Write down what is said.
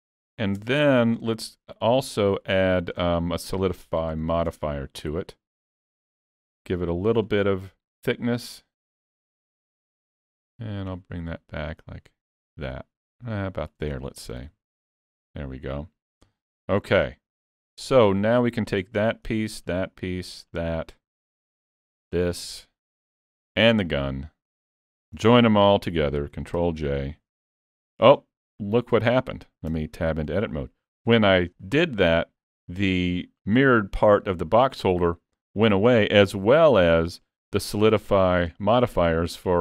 And then let's also add a solidify modifier to it. Give it a little bit of thickness. And I'll bring that back like that. About there, let's say. There we go. Okay. So now we can take that piece, that, this, and the gun. Join them all together, Control J. Oh, look what happened. Let me tab into edit mode. When I did that, the mirrored part of the box holder went away, as well as the solidify modifiers for